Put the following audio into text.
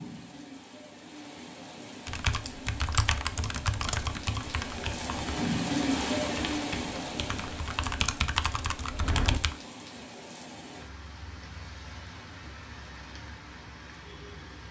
(no speech)